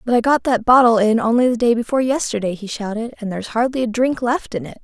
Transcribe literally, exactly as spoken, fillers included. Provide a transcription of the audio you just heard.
"But I got that bottle in only the day before yesterday," he shouted, "and there's hardly a drink left in it."